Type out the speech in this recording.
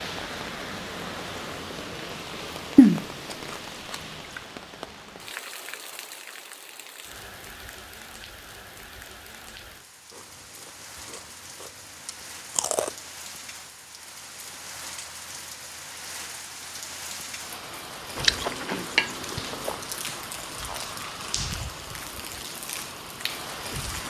(no speech)